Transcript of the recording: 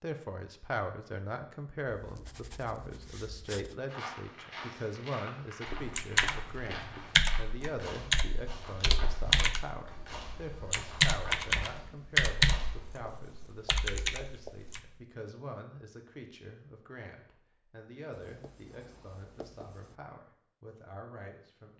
Therefore its powers are not comparable to the powers of the state legislature, because one is a creature of grant, and the other the exponent of sovereign power. Therefore its powers are not comparable to the powers of the state legislature, because one is a creature of grant, and the other the exponent of sovereign power. With our rights from